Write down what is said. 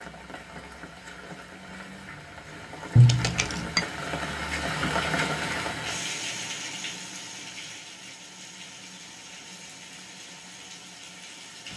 (no speech)